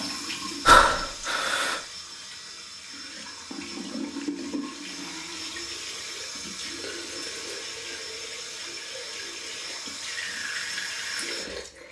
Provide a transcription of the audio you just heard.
(no speech)